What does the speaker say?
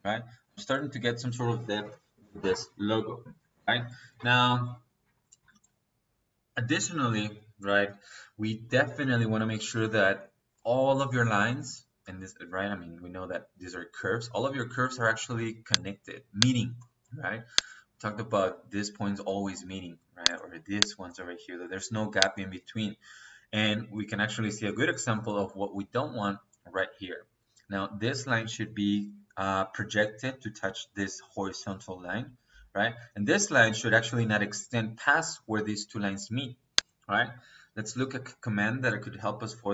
right? I'm starting to get some sort of depth with this logo, right? Now, additionally, right, we definitely want to make sure that all of your lines, and this, right, I mean, we know that these are curves, all of your curves are actually connected, meeting, right? We talked about this point's always meeting, right? Or this one's over here, that there's no gap in between. And we can actually see a good example of what we don't want right here. Now, this line should be projected to touch this horizontal line, right? And this line should actually not extend past where these two lines meet, right? Let's look at a command that could help us for